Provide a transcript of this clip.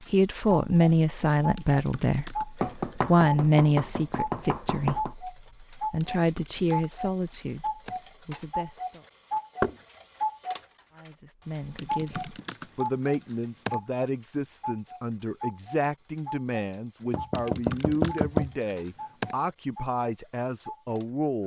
He had fought many a silent battle there, won many a secret victory, and tried to cheer his solitude with the best thoughts wisest men could give him. For the maintenance of that existence under exacting demands which are renewed every day occupies as a rule